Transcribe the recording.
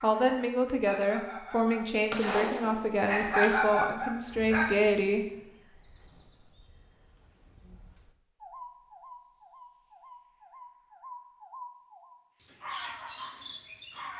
All then mingle together, forming chains and breaking off again with graceful, unconstrained gaiety.